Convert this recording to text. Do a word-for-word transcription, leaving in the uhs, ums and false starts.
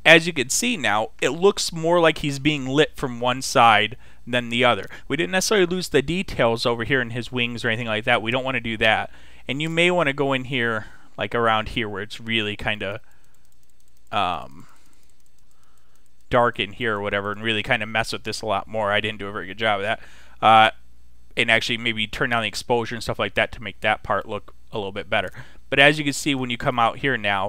As you can see now, it looks more like he's being lit from one side than the other. We didn't necessarily lose the details over here in his wings or anything like that. We don't want to do that. And you may want to go in here, like around here where it's really kind of um, dark in here or whatever, and really kind of mess with this a lot more. I didn't do a very good job of that. Uh, and actually maybe turn down the exposure and stuff like that to make that part look a little bit better. But as you can see, when you come out here now,